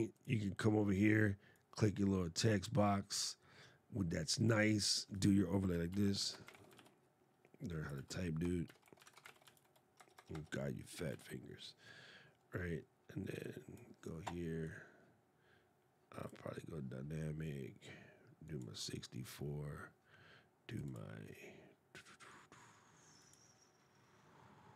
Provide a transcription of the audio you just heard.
You can come over here, click your little text box. That's nice. Do your overlay like this. Learn how to type, dude. Oh God, you fat fingers. Right, and then go here. I'll probably go dynamic. Do my 64. Do my